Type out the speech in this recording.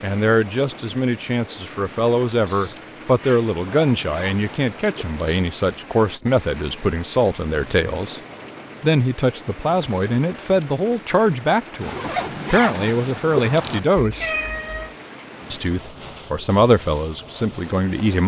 and there are just as many chances for a fellow as ever, but they're a little gun-shy, and you can't catch them by any such coarse method as putting salt in their tails. Then he touched the plasmoid, and it fed the whole charge back to him. Apparently, it was a fairly hefty dose. Tooth, or some other fellow's simply going to eat him